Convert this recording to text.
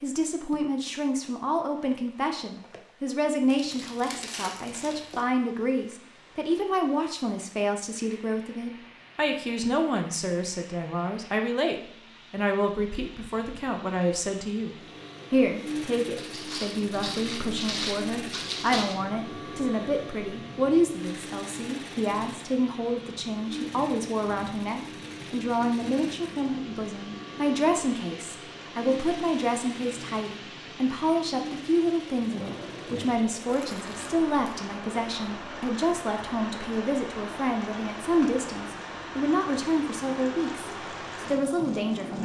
His disappointment shrinks from all open confession. His resignation collects itself by such fine degrees that even my watchfulness fails to see the growth of it. I accuse no one, sir, said Danglars. I relate, and I will repeat before the Count what I have said to you. Here, take it, said he roughly, pushing it toward her. I don't want it. 'Tisn't a bit pretty. What is this, Elsie? He asked, taking hold of the chain she always wore around her neck and drawing the miniature from her bosom. My dressing case. I will put my dressing case tidy and polish up the few little things in it which my misfortunes have still left in my possession. I had just left home to pay a visit to a friend living at some distance and would not return for several weeks, so there was little danger from